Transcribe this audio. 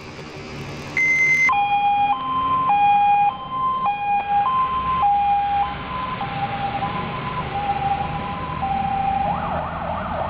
(no speech)